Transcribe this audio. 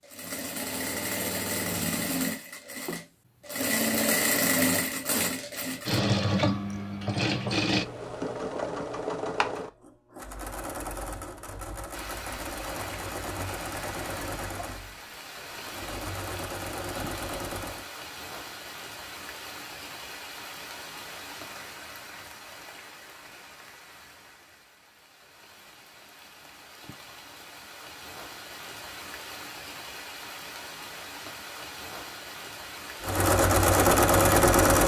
(no speech)